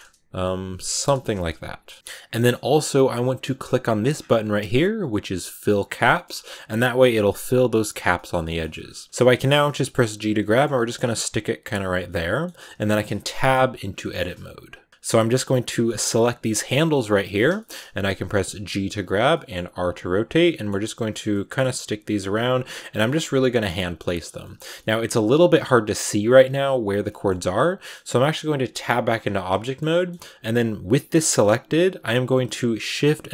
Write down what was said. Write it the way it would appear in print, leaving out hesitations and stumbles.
Something like that. And then also I want to click on this button right here, which is fill caps, and that way it'll fill those caps on the edges. So I can now just press G to grab, and we're just going to stick it kind of right there, and then I can tab into edit mode. So I'm just going to select these handles right here, and I can press G to grab and R to rotate, and we're just going to kind of stick these around, and I'm just really going to hand place them. Now it's a little bit hard to see right now where the cords are, so I'm actually going to tab back into object mode, and then with this selected, I am going to shift